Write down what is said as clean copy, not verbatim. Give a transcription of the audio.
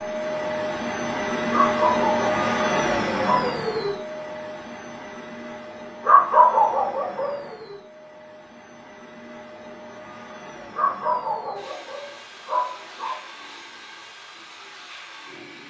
(no speech)